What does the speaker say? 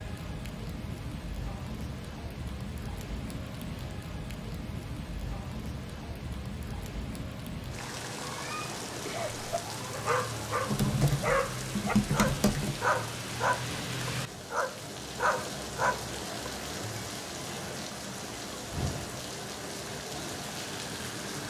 (no speech)